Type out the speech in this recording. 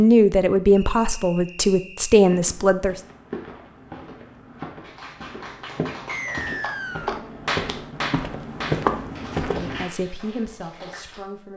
knew that it would be impossible to withstand this bloodthirst. As if he himself had sprung from